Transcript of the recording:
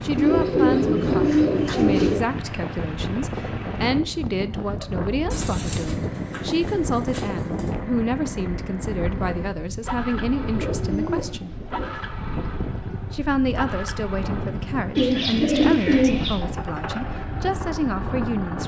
She drew up plans of a car, she made exact calculations, and she did what nobody else thought of doing. She consulted Anne, who never seemed considered by the others as having any interest in the question. She found the others still waiting for the carriage, and Mr Elliot, always obliging, just setting off for Union Street.